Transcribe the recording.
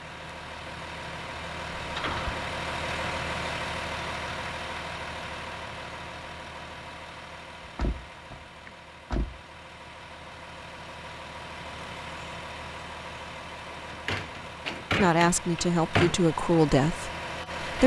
Not ask me to help you to a cruel death.